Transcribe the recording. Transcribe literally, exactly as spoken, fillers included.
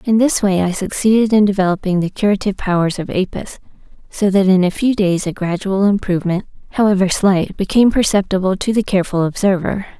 In this way, I succeeded in developing the curative powers of Apis, so that in a few days a gradual improvement, however slight, became perceptible to the careful observer.